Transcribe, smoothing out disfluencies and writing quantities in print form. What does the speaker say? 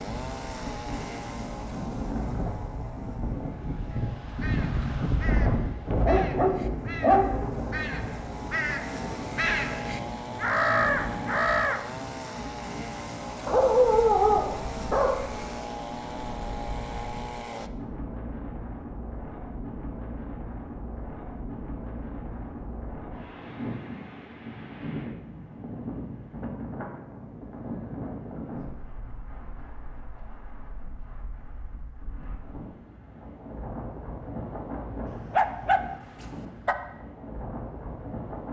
(no speech)